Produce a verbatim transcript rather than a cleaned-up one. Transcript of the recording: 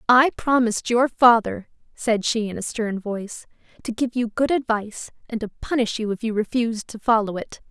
"I promised your father," said she in a stern voice, "to give you good advice and to punish you if you refused to follow it.